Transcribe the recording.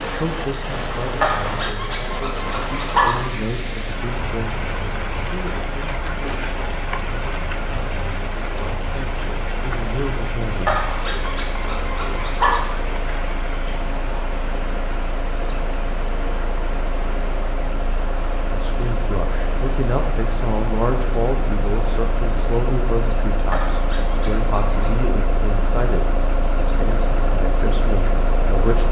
Choke this one. Looking up, they saw a large bald eagle circling slowly above the treetops. Gray Fox immediately became excited, for instances I had just mentioned, at which